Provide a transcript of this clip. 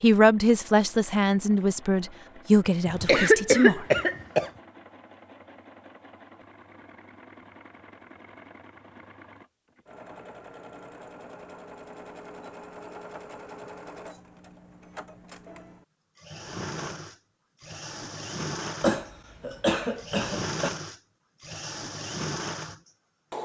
He rubbed his fleshless hands and whispered, "You'll get it out of Christy tomorrow."